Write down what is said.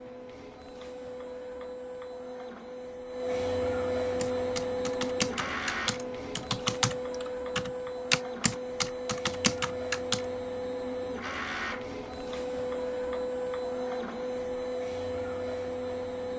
(no speech)